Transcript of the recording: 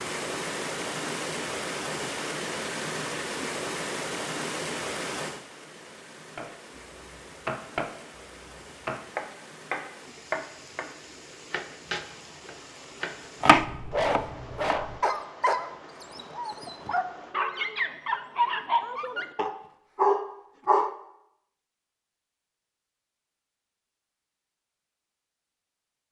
(no speech)